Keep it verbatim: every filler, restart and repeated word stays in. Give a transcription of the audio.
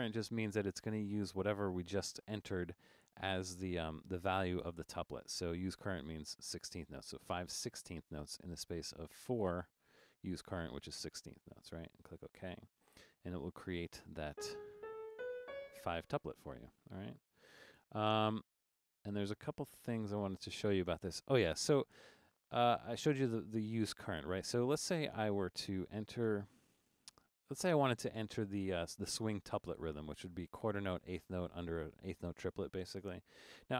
It just means that it's going to use whatever we just entered as the um, the value of the tuplet. So use current means sixteenth notes. So five sixteenth notes in the space of four use current, which is sixteenth notes, right? And click OK. And it will create that five tuplet for you, all right? Um, and there's a couple things I wanted to show you about this. Oh yeah, so uh, I showed you the, the use current, right? So let's say I were to enter... Let's say I wanted to enter the uh, the swing tuplet rhythm, which would be quarter note, eighth note, under an eighth note triplet, basically. Now,